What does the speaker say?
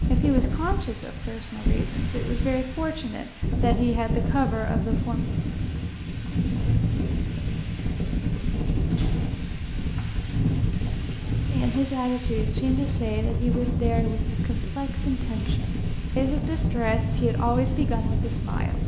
If he was conscious of personal reasons, it was very fortunate that he had the cover of the and his attitude seemed to say that he was there with a complex intention. In days of distress he had always begun with a smile.